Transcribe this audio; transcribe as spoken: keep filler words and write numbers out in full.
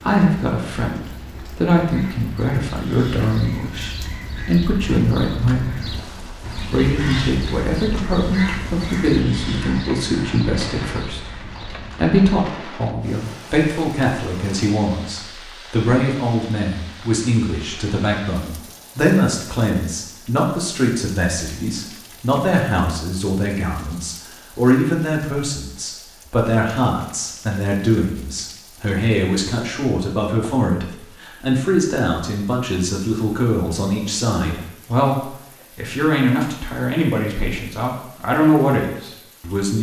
I have got a friend that I think can gratify your darling wish and put you in the right way, where you can take whatever department of the business you think will suit you best at first, and be taught all the other. Faithful Catholic as he was, the brave old man was English to the backbone. They must cleanse not the streets of their cities, not their houses or their gardens, or even their persons, but their hearts and their doings. Her hair was cut short above her forehead, and frizzed out in bunches of little curls on each side. Well, if you ain't enough to tire anybody's patience out, I don't know what is. It was